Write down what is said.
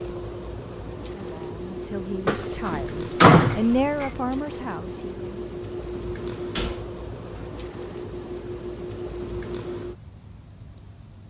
Along till he was tired, and ne'er a farmer's house he went.